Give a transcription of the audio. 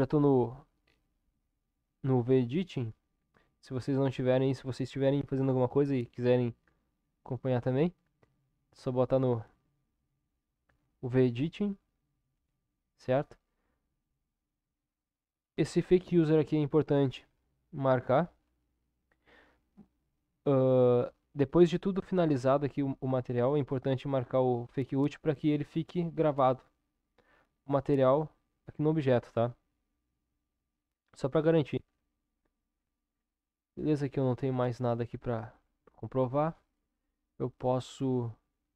Já tô no Editing. Se vocês não tiverem, se vocês estiverem fazendo alguma coisa e quiserem acompanhar também, é só botar no Editing, certo? Esse fake user aqui é importante marcar. Depois de tudo finalizado aqui o material, é importante marcar o fake root para que ele fique gravado o material aqui no objeto, tá? Só para garantir. Beleza, que eu não tenho mais nada aqui para comprovar. Eu posso